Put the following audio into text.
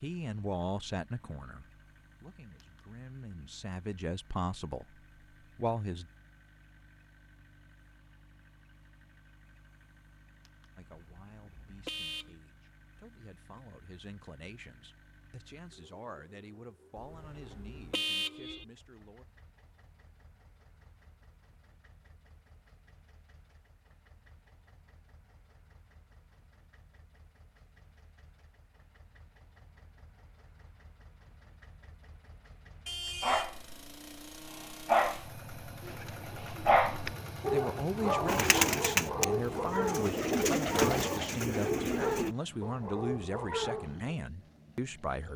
He and Wall sat in a corner, looking as grim and savage as possible, while his like a wild beast in a cage. Toby had followed his inclinations. The chances are that he would have fallen on his knees and kissed Mr. Lord. They were always ready to listen, and their father was too much for us to stand up to, unless we wanted to lose every second man, produced by her.